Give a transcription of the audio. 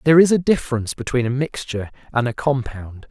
There is a difference between a mixture and a compound.